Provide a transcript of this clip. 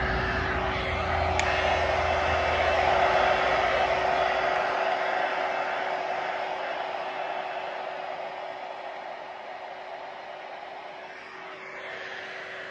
(no speech)